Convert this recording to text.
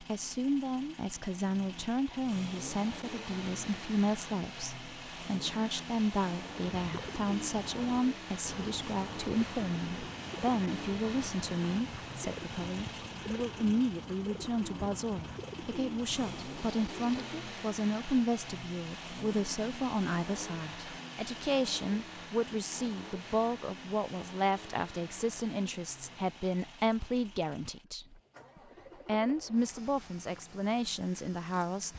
As soon then as Khacan returned home he sent for the dealers in female slaves, and charged them directly they had found such a one as he described to inform me. "Then, if you will listen to me," said the Caliph, "you will immediately return to Balsora." The gate was shut, but in front of it was an open vestibule, with a sofa on either side. Education would receive the bulk of what was left after existing interests had been amply guaranteed. And Mr. Boffin's explanations in the House